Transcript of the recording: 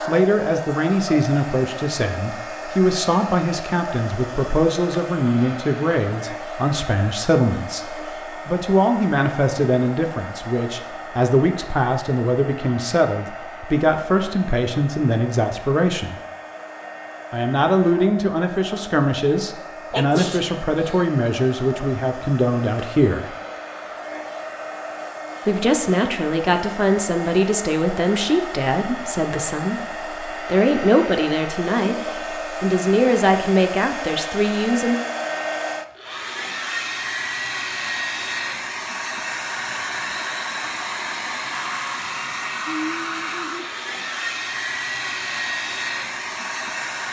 Later, as the rainy season approached its end, he was sought by his captains with proposals of remunerative raids on Spanish settlements. But to all he manifested an indifference which, as the weeks passed and the weather became settled, begot first impatience and then exasperation. I am not alluding to unofficial skirmishes and unofficial predatory measures which we have condoned out here. "We've just naturally got to find somebody to stay with them sheep, Dad," said the son. "There ain't nobody there tonight, and as near as I can make out, there's 3 ewes and..."